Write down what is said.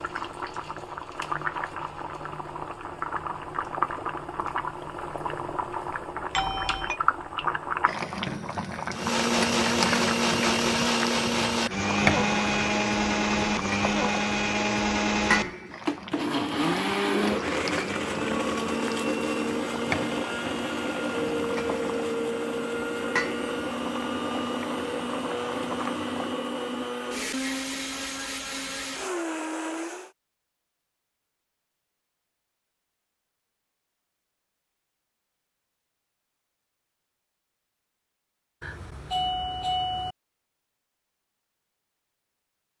(no speech)